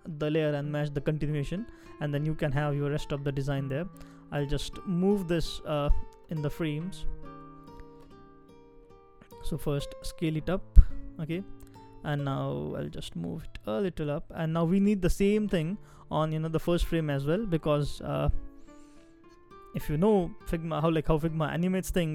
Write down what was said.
the layer and match the continuation, and then you can have your rest of the design there. I'll just move this in the frames. So first scale it up, okay, and now I'll just move it a little up, and now we need the same thing on the first frame as well, because if you know Figma, how Figma animates things,